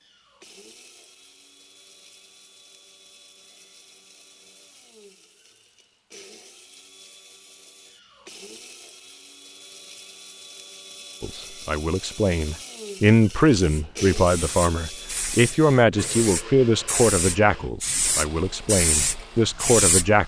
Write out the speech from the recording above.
I will explain. In prison, replied the farmer. If your majesty will clear this court of the jackals, I will explain. This court of the jackals.